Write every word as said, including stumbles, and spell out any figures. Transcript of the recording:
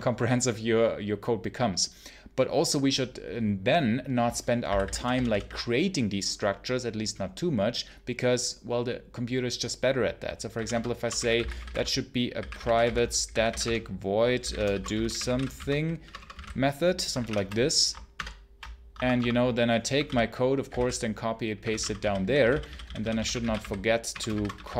comprehensive your, your code becomes. But also we should then not spend our time like creating these structures, at least not too much, because, well, the computer is just better at that. So for example, if I say that should be a private static void uh, do something method, something like this. And, you know, then I take my code, of course, then copy it, paste it down there. And then I should not forget to copy